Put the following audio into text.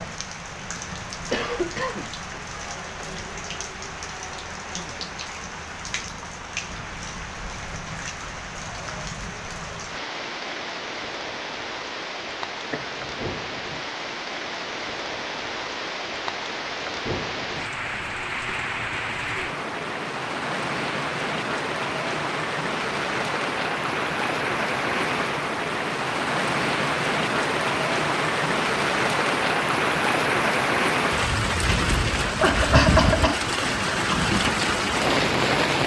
(no speech)